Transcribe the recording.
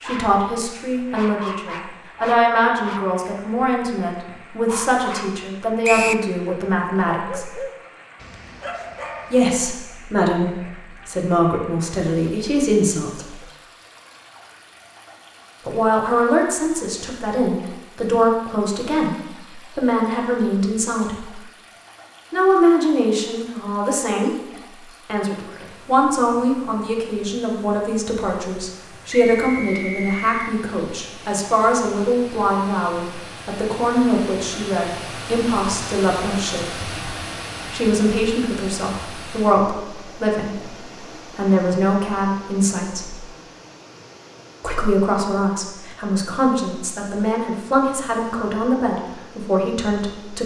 She taught history and literature, and I imagine girls get more intimate with such a teacher than they ever do with the mathematics. Yes, madam, said Margaret more steadily, it is insult. But while her alert senses took that in, the door closed again. The man had remained inside. No imagination, all the same, answered the critic. Once only, on the occasion of one of these departures, she had accompanied him in a hackney coach as far as a little blind alley, at the corner of which she read Impost de la Planchette. She was impatient with herself, the world, living, and there was no cab in sight. Quickly across her eyes, and was conscious that the man had flung his hat and coat on the bed before he turned to